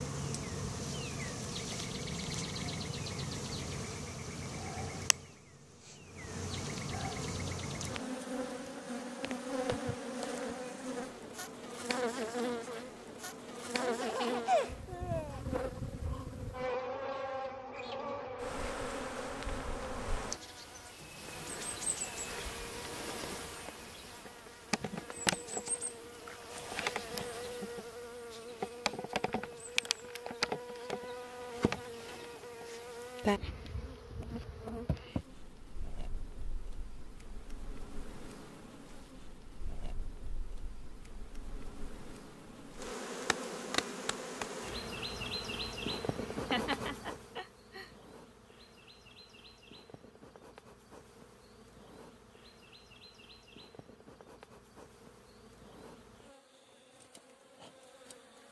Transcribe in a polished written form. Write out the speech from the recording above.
(no speech)